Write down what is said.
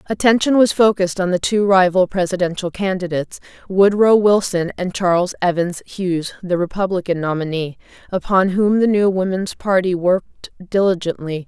Attention was focused on the two rival presidential candidates, Woodrow Wilson and Charles Evans Hughes, the Republican nominee, upon whom the new Women's Party worked diligently